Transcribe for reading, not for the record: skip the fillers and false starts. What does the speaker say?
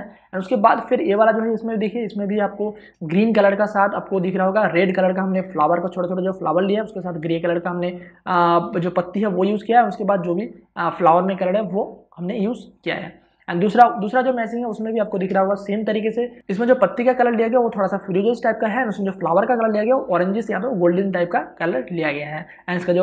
And उसके बाद फिर ये वाला जो है इसमें देखिए, इसमें भी आपको ग्रीन कलर का साथ आपको दिख रहा होगा, रेड कलर का हमने फ्लावर को छोटा छोटा जो फ्लावर लिया, उसके साथ ग्रे कलर का हमने जो पत्ती है वो यूज़ किया है, उसके बाद जो भी फ्लावर में कलर है वो हमने यूज़ किया है। एंड दूसरा जो मैचिंग है उसमें भी आपको दिख रहा होगा सेम तरीके से, इसमें जो पत्ती का कलर लिया गया वो थोड़ा सा फ्यूरियस टाइप का है, उसमें जो फ्लावर का कलर लिया गया वो ऑरेंजिस या तो गोल्डन टाइप का कलर लिया गया है। एंड इसका जो